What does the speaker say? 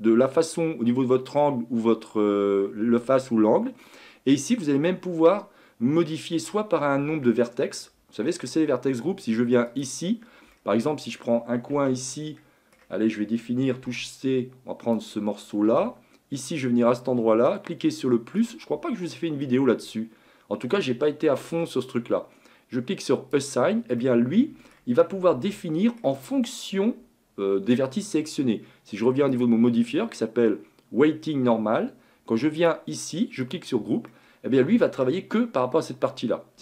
de la façon au niveau de votre angle ou le face ou l'angle. Et ici, vous allez même pouvoir modifier soit par un nombre de vertex. Vous savez ce que c'est les vertex group? Si je viens ici, par exemple, si je prends un coin ici, allez, je vais définir touche C, on va prendre ce morceau-là. Ici, je vais venir à cet endroit-là, cliquer sur le plus. Je ne crois pas que je vous ai fait une vidéo là-dessus. En tout cas, je n'ai pas été à fond sur ce truc-là. Je clique sur Assign, et bien lui, il va pouvoir définir en fonction des vertices sélectionnés. Si je reviens au niveau de mon modifieur qui s'appelle Weighting Normal, quand je viens ici, je clique sur Groupe, et bien lui, il va travailler que par rapport à cette partie-là.